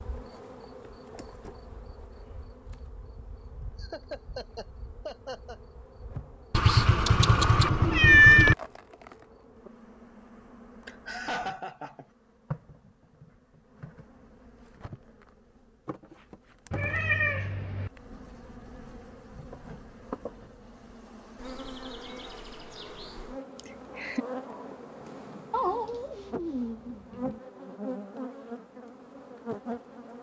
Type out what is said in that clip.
(no speech)